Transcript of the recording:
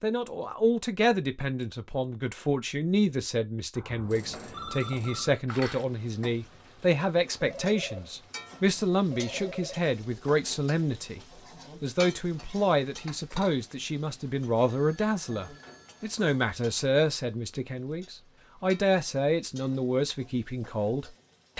"They're not altogether dependent upon good fortune, neither," said Mr. Kenwigs, taking his second daughter on his knee. "They have expectations." Mr. Lumbey shook his head with great solemnity, as though to imply that he supposed that she must have been rather a dazzler. "It's no matter, sir," said Mr. Kenwigs. "I dare say it's none the worse for keeping cold."